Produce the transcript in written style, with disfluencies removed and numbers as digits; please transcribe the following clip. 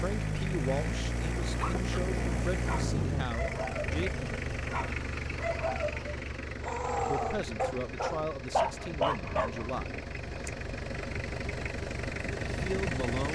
Frank P. Walsh, Amos Pinchot, Frederick C. Howe, Jake were present throughout the trial of the 16 women in July. Field, Malone,